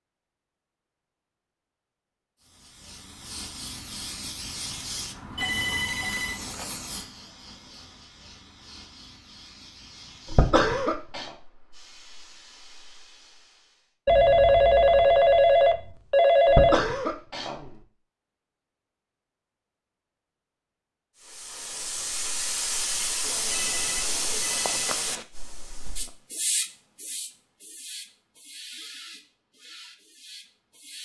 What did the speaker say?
(no speech)